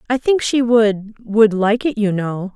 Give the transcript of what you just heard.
I think she would like it, you know.